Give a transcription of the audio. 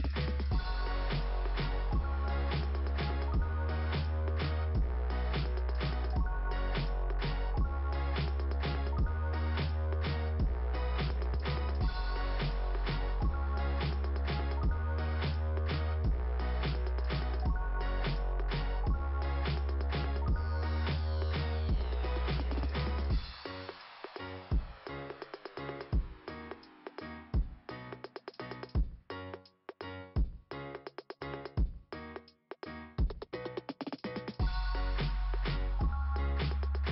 (no speech)